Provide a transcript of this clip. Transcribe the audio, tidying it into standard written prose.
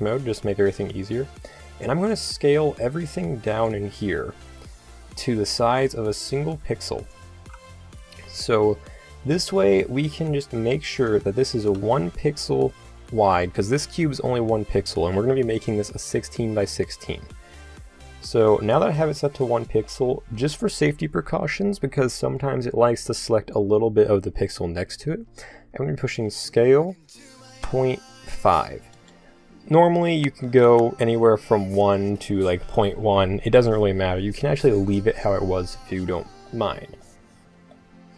mode, just make everything easier. And I'm going to scale everything down in here to the size of a single pixel. So this way we can just make sure that this is a 1 pixel wide, because this cube is only 1 pixel, and we're going to be making this a 16 by 16. So now that I have it set to 1 pixel, just for safety precautions, because sometimes it likes to select a little bit of the pixel next to it, I'm going to be pushing scale 0.5. Normally you can go anywhere from 1 to like 0.1, it doesn't really matter. You can actually leave it how it was if you don't mind.